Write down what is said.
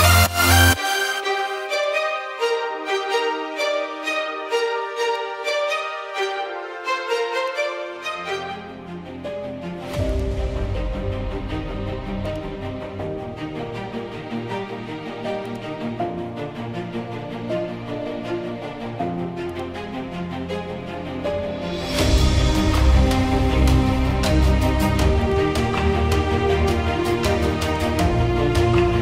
(no speech)